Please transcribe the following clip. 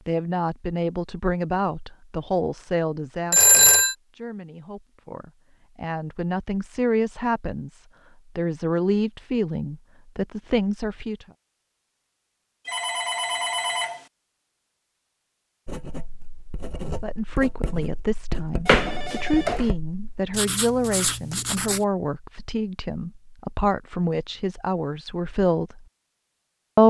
they have not been able to bring about the wholesale disaster Germany hoped for, and when nothing serious happens, there is a relieved feeling that the things are futile. But infrequently at this time, the truth being that her exhilaration and her war work fatigued him, apart from which his hours were filled. Oh,